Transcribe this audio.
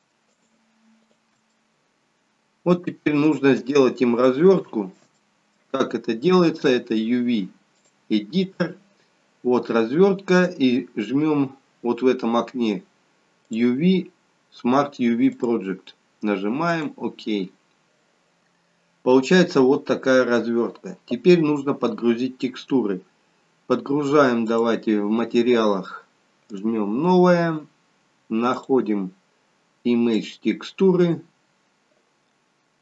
Вот теперь нужно сделать им развертку. Как это делается? Это UV Editor. Вот развертка, и жмем вот в этом окне UV Smart UV Project. Нажимаем ОК. Получается вот такая развертка. Теперь нужно подгрузить текстуры. Подгружаем, давайте в материалах, жмем новое, находим Image текстуры.